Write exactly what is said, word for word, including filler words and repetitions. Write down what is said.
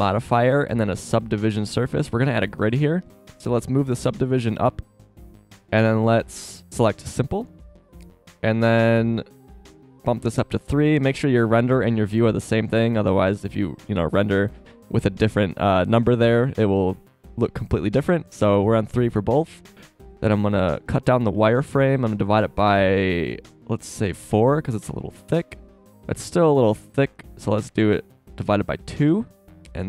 modifier and then a subdivision surface. We're going to add a grid here. So let's move the subdivision up and then let's select simple and then bump this up to three. Make sure your render and your view are the same thing. Otherwise, if you, you know, render with a different uh, number there, it will look completely different. So we're on three for both. Then I'm going to cut down the wireframe. I'm going to divide it by, let's say four because it's a little thick. It's still a little thick. So let's do it divided by two. And